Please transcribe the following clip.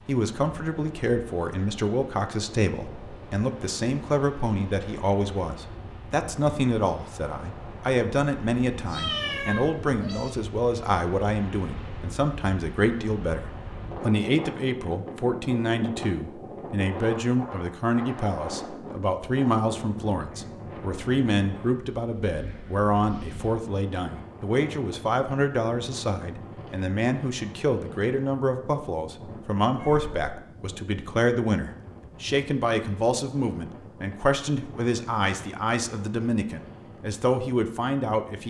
He was comfortably cared for in Mr. Wilcox's stable, and looked the same clever pony that he always was. "That's nothing at all," said I. "I have done it many a time, and old Brigham knows as well as I what I am doing, and sometimes a great deal better." On the 8th of April, 1492, in a bedroom of the Carnegie Palace, about 3 miles from Florence, were 3 men grouped about a bed, whereon a 4th lay dying. The wager was $500 a side, and the man who should kill the greater number of buffaloes from on horseback was to be declared the winner. Shaken by a convulsive movement, and questioned with his eyes the eyes of the Dominican, as though he would find out if he